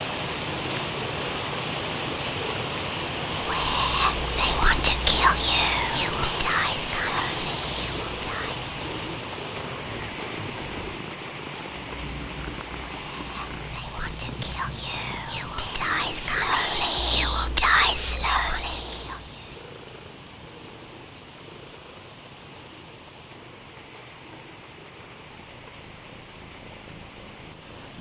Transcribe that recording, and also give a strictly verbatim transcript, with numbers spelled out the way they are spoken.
They want to kill you. You will die suddenly. You will die. They want to kill you. You will die slowly. You will die slowly.